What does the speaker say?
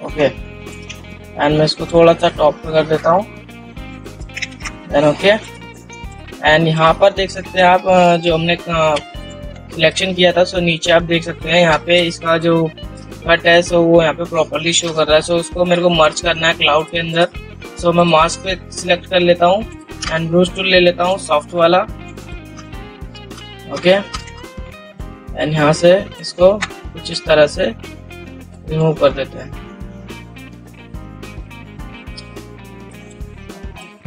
Okay, and मैं इसको थोड़ा सा टॉप पे कर देता हूँ। देन ओके, एंड यहाँ पर देख सकते हैं आप जो हमने सिलेक्शन किया था, सो नीचे आप देख सकते हैं यहाँ पे इसका जो कट है सो वो यहाँ पे प्रॉपर्ली शो कर रहा है। सो उसको मेरे को मर्ज करना है क्लाउड के अंदर। सो मैं मास्क पे सिलेक्ट कर लेता हूँ एंड ब्रूश टूल ले लेता हूँ सॉफ्ट वाला। ओके, एंड यहाँ से इसको कुछ इस तरह से रिमूव कर देते हैं।